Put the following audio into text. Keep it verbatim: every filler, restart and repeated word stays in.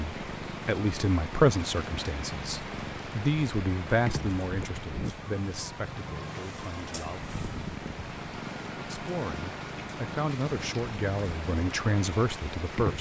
at least in my present circumstances. These would be vastly more interesting than this spectacle of old-time geology. Exploring, I found another short gallery running transversely to the first.